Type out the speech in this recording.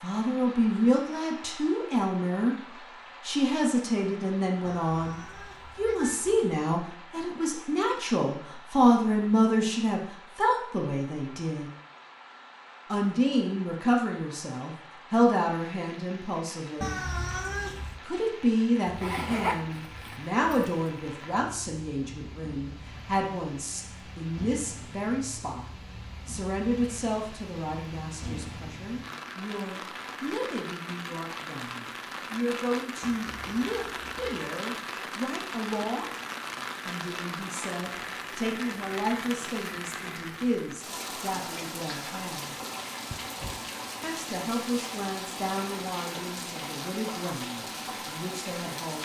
Father will be real glad too, Elmer. She hesitated and then went on. You must see now that it was natural Father and Mother should have felt the way they did. Undine, recovering herself, held out her hand impulsively. Could it be that the hand, now adorned with Ralph's engagement ring, had once, in this very spot, surrendered itself to the riding master's pressure? You're living in New York then. You're going to live here, right along? Undine, he said, taking her lifeless fingers into his dapping black hand. Cast a helpless glance down the windings of the wooded glen in which they had halted.